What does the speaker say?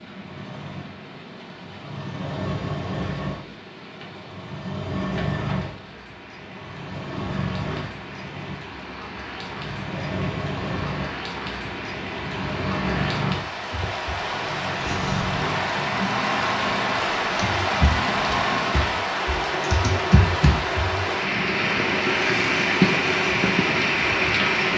(no speech)